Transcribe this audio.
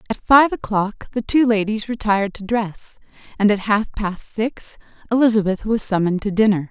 At 5 o'clock the two ladies retired to dress, and at 6:30 Elizabeth was summoned to dinner.